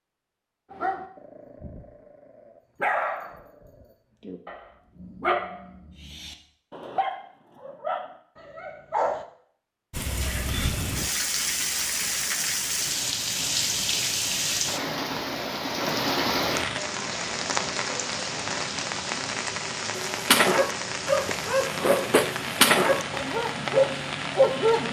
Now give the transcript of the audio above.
(no speech)